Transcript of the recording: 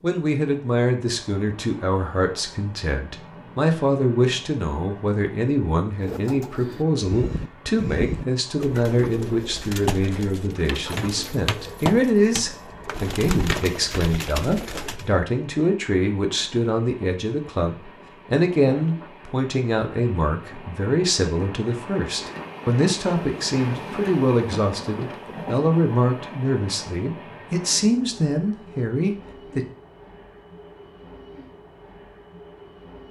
When we had admired the schooner to our heart's content, my father wished to know whether anyone had any proposal to make as to the manner in which the remainder of the day should be spent. "Here it is!" again exclaimed Ella, darting to a tree which stood on the edge of the clump, and again pointing out a mark very similar to the first. When this topic seemed pretty well exhausted, Ella remarked nervously, "It seems then, Harry, that